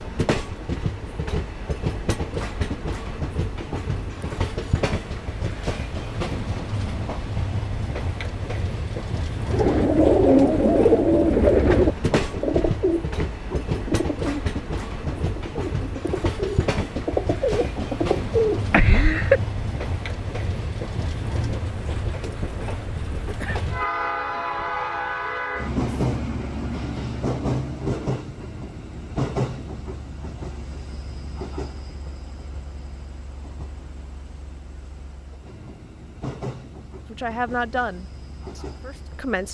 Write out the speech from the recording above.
Which I have not done. First commenced